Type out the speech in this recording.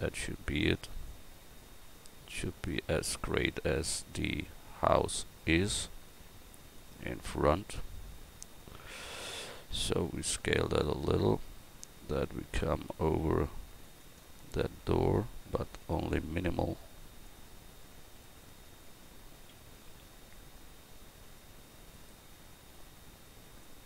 That should be it. Should be as great as the house is in front. So we scale that a little, that we come over that door, but only minimal.